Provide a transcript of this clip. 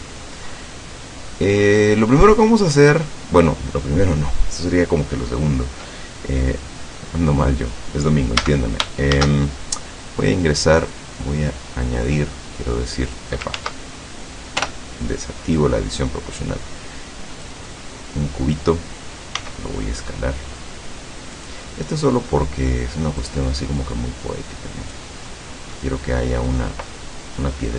Lo primero que vamos a hacer, bueno, lo primero no, eso sería como que lo segundo. Ando mal yo, es domingo, entiéndame. Voy a ingresar, voy a añadir, quiero decir, desactivo la edición proporcional. Un cubito, lo voy a escalar. Esto es solo porque es una cuestión así como que muy poética, ¿no? Quiero que haya una piedrita